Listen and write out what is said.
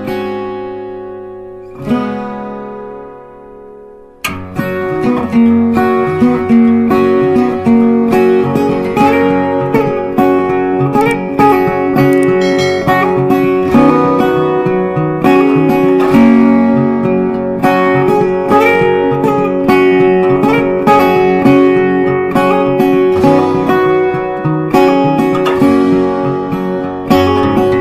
(no speech)